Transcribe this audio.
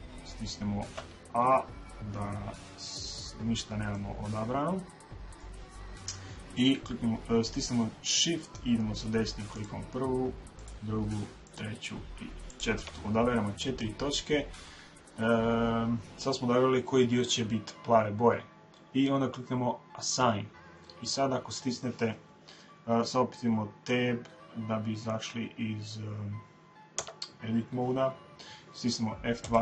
Stisnemo A da ništa nemamo odabrano. I stisnemo Shift i idemo sa desnim klikom prvu, drugu, treću i četvrtu. Odaberemo 4 točke. Sad smo odabrali koji dio će biti plave boje. I onda kliknemo Assign. I sad ako stisnete, sad opet imamo Tab da bi izašli iz Edit moda. Stisnemo F2